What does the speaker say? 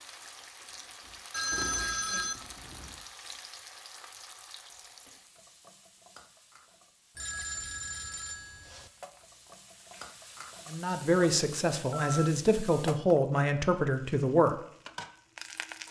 I'm not very successful, as it is difficult to hold my interpreter to the work.